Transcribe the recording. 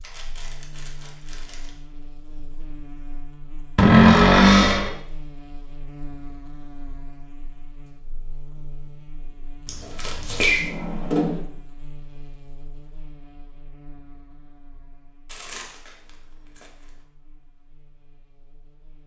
(no speech)